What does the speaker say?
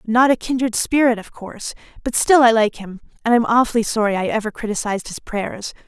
Not a kindred spirit, of course, but still I like him, and I'm awfully sorry I ever criticized his prayers.